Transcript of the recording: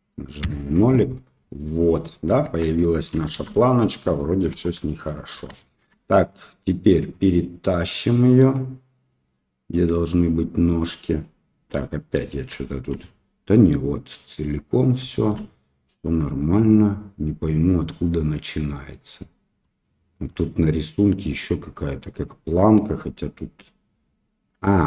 Нажимаем нолик. Вот, да, появилась наша планочка. Вроде все с ней хорошо. Так, теперь перетащим ее. Где должны быть ножки? Так, опять я что-то тут... Да не, вот, целиком все нормально. Не пойму, откуда начинается. Вот тут на рисунке еще какая-то, как планка, хотя тут...